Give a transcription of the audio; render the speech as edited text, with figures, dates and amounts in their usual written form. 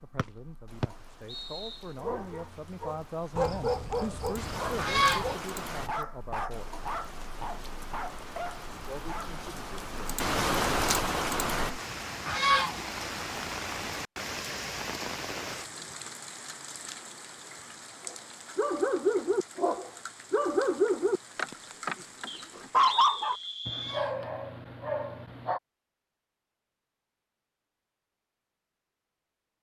The President of the United States calls for an army of 75,000 men, whose first service is to be the capture of our boys.